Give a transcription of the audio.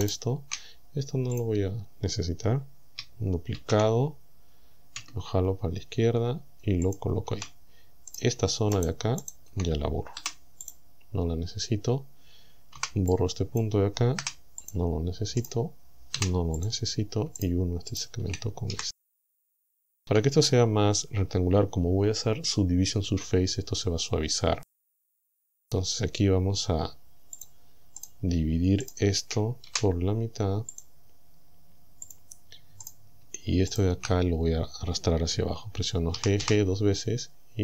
esto no lo voy a necesitar. Un duplicado, lo jalo para la izquierda y lo coloco ahí. Esta zona de acá ya la borro, no la necesito. Borro este punto de acá, no lo necesito, y uno este segmento con este. Para que esto sea más rectangular, como voy a hacer Subdivision Surface, esto se va a suavizar. Entonces aquí vamos a dividir esto por la mitad, y esto de acá lo voy a arrastrar hacia abajo. Presiono G2 veces y